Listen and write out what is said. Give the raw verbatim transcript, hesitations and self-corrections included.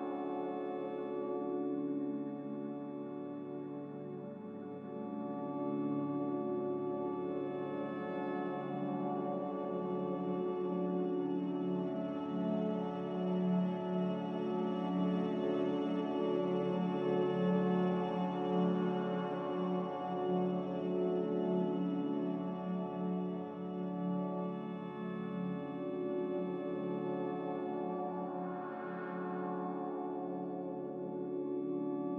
(no speech)